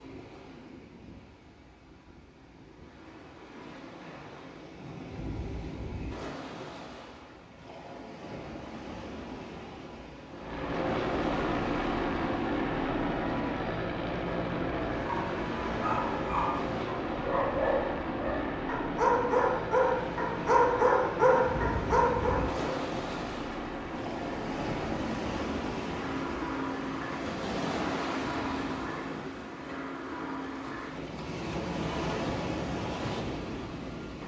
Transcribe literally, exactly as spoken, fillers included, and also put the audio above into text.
(no speech)